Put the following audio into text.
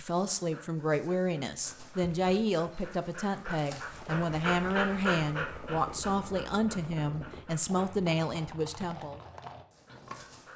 fell asleep from great weariness. Then Jael picked up a tent peg, and with a hammer in her hand, walked softly unto him, and smote the nail into his temple.